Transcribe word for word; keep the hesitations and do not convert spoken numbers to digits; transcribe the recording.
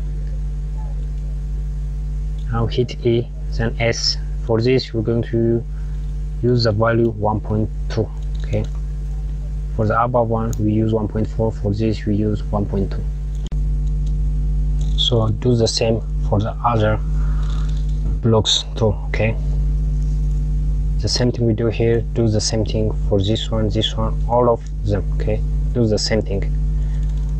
Now hit A, then S. For this we're going to use the value one point two. Okay, for the above one we use one point four, for this we use one point two. So do the same for the other blocks too. Okay, the same thing we do here, do the same thing for this one, this one, all of them. Okay, do the same thing.